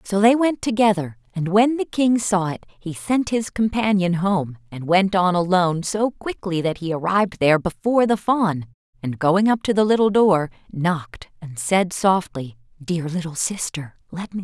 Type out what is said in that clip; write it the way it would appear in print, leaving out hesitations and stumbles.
So they went together, and when the king saw it, he sent his companion home, and went on alone so quickly that he arrived there before the fawn, and going up to the little door, knocked and said softly, "Dear little sister, let me